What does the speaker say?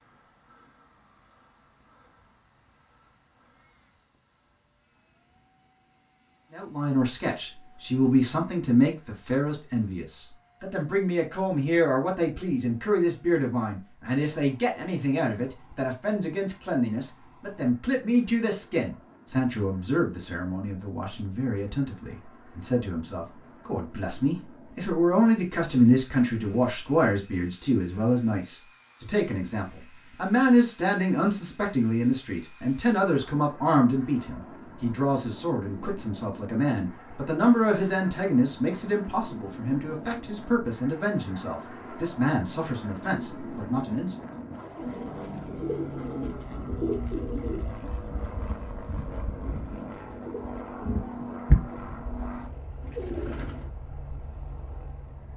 Outline or sketch, she will be something to make the fairest envious. Let them bring me a comb here, or what they please, and curry this beard of mine, and if they get anything out of it that offends against cleanliness, let them clip me to the skin." Sancho observed the ceremony of the washing very attentively, and said to himself, "God bless me, if it were only the custom in this country to wash squires' beards too, as well as knights. To take an example, a man is standing unsuspectingly in the street, and 10 others come up armed and beat him. He draws his sword and quits himself like a man, but the number of his antagonists makes it impossible for him to effect his purpose and avenge himself. This man suffers an offence, but not an insult."